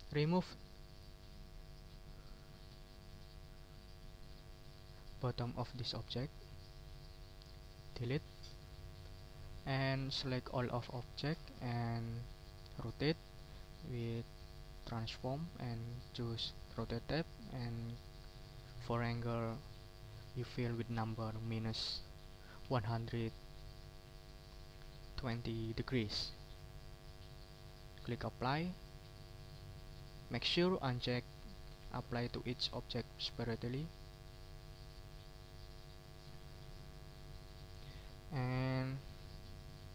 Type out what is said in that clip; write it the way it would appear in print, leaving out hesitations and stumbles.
remove bottom of this object, delete, and select all of object and rotate with transform and choose rotate tab, and for angle you fill with number minus 120 degrees. Click apply. Make sure uncheck apply to each object separately, and